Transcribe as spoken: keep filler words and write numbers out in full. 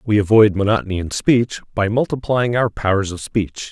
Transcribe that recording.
We avoid monotony in speech by multiplying our powers of speech.